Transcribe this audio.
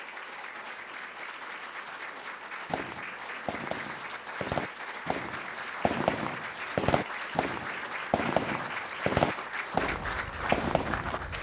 (no speech)